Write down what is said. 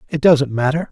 It doesn't matter.